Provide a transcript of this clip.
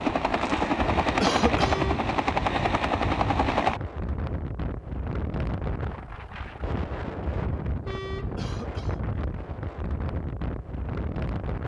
(no speech)